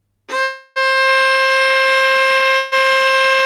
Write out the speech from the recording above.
(no speech)